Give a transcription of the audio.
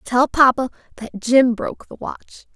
Tell Papa that Jim broke the watch.